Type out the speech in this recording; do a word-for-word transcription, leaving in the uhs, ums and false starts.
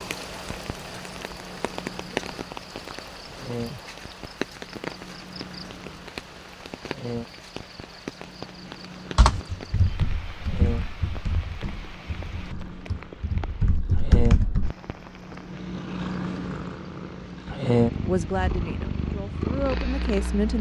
Mm. Mm. Mm. Mm. Mm. Was glad to meet him. Roll through open the casement and